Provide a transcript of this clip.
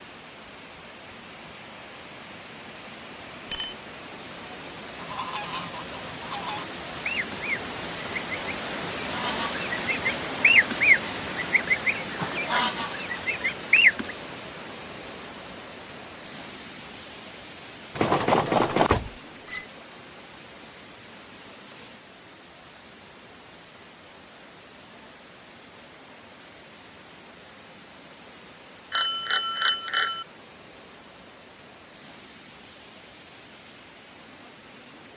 (no speech)